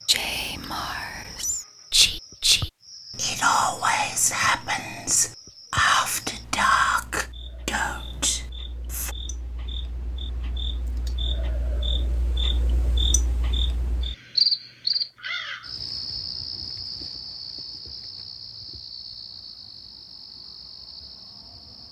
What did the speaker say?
J. Mars. Chi. It always happens after dark. Don't.